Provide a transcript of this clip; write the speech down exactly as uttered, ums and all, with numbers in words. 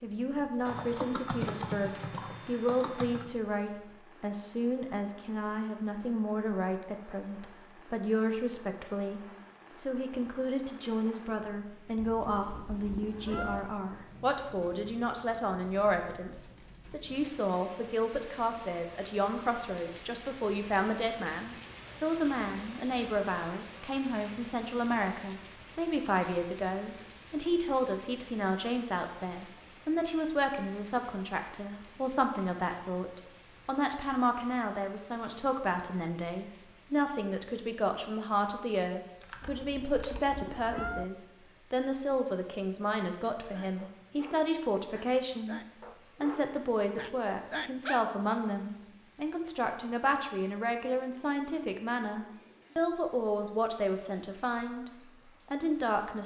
If you have not written to Petersburg, he will please to write as soon as can. I have nothing more to write at present, but yours respectfully." So he concluded to join his brother and go off on the U G R R. "What for did you not let on in your evidence that you saw Sir Gilbert Carstairs at yon crossroads just before you found the dead man?" "There was a man, a neighbour of ours, came home from Central America, maybe five years ago, and he told us he'd seen our James out there, and that he was working as a subcontractor, or something of that sort, on that Panama Canal there was so much talk about in them days. Nothing that could be got from the heart of the earth could have been put to better purposes than the silver the king's miners got for him. He studied fortification, and set the boys at work, himself among them, in constructing a battery in a regular and scientific manner. Silver ore was what they were sent to find, and in darkness